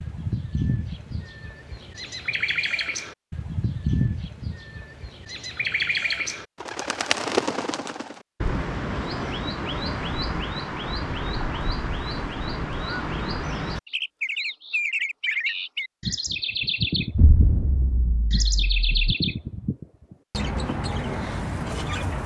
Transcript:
(no speech)